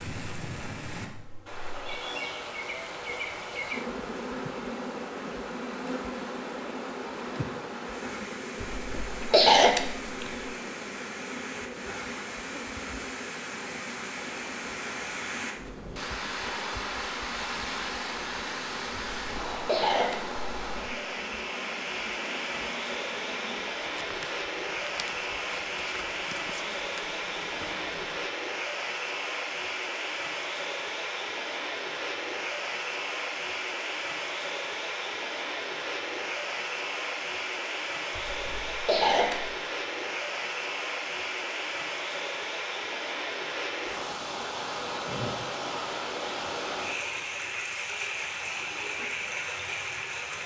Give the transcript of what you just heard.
(no speech)